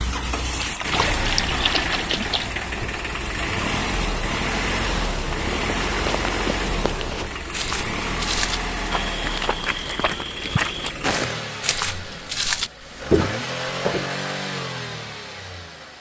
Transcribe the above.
(no speech)